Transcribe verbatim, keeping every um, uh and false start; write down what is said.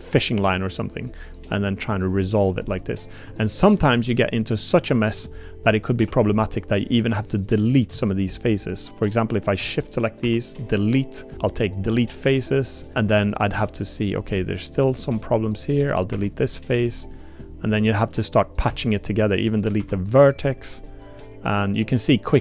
fishing line or something, and then trying to resolve it like this. And sometimes you get into such a mess that it could be problematic that you even have to delete some of these faces. For example, if I shift select these, delete, I'll take delete faces, and then I'd have to see, okay, there's still some problems here. I'll delete this face, and then you have to start patching it together, even delete the vertex. And you can see quick